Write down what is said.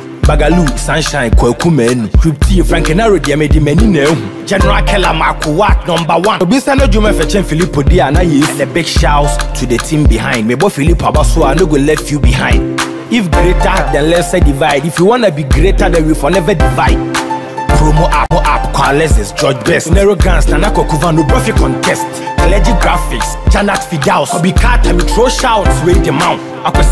Bagalu, Sunshine, Kokumen, Crypti, Frankenaro, Diamedi, Menino, General Keller Marco, what #1. Obisano Juma Fetchen Filippo Diana is and a big shouts to the team behind me. But Philip Abasua no go left you behind. If greater then lesser divide. If you wanna be greater, then we for never divide. Promo app, Carles's George Best, Nero Gans, Nanako Kuvan, no profit contest. Allergic graphics, Janat Fidaus, Obikata, Mitro shouts, wait the mount.